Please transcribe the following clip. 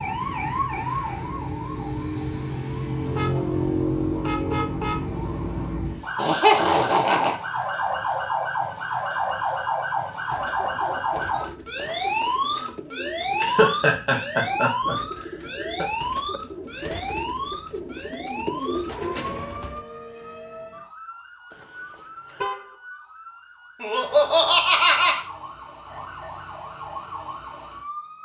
(no speech)